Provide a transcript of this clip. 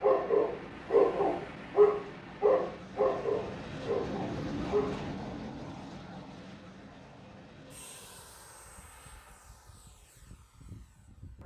(no speech)